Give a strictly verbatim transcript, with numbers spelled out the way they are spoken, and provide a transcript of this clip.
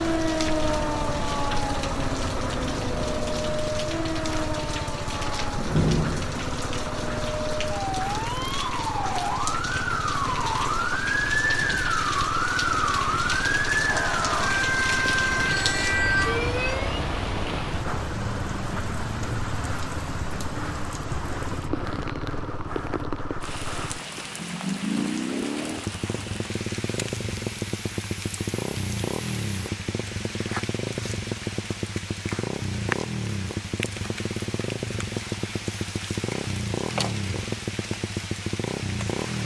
(no speech)